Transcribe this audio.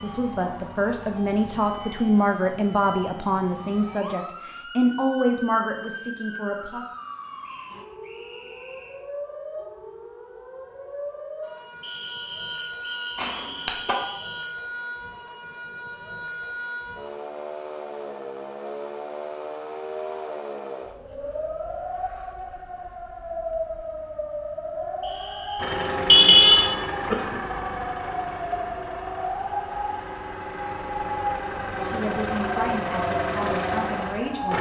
This was but the first of many talks between Margaret and Bobby upon the same subject, and always Margaret was seeking for a